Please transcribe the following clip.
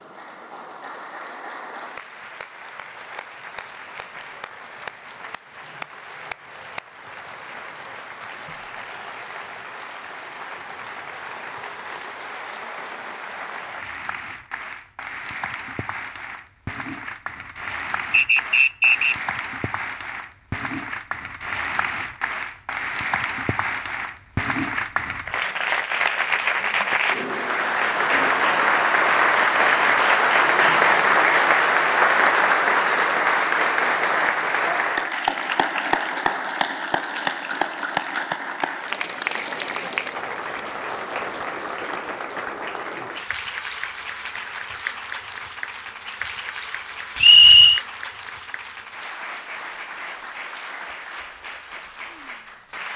(no speech)